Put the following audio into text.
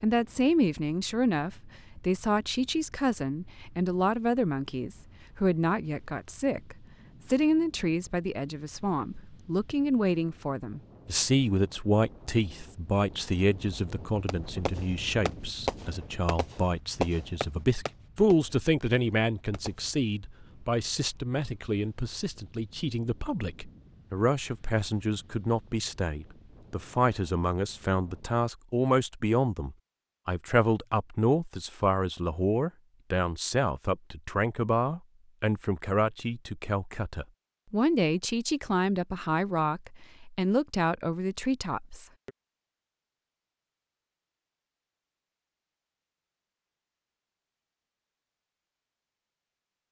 And that same evening, sure enough, they saw Chi-Chi's cousin and a lot of other monkeys, who had not yet got sick, sitting in the trees by the edge of a swamp, looking and waiting for them. The sea with its white teeth bites the edges of the continents into new shapes, as a child bites the edges of a biscuit. Fools to think that any man can succeed by systematically and persistently cheating the public. The rush of passengers could not be stayed. The fighters among us found the task almost beyond them. I've travelled up north as far as Lahore, down south up to Tranquebar, and from Karachi to Calcutta. One day, Chi-Chi climbed up a high rock and looked out over the treetops.